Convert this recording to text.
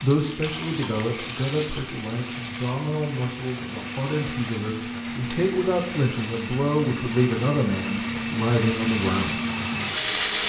Those specially developed as light abdominal muscles of a hardened healer who take without flinching a blow which would leave another man writhing on the ground.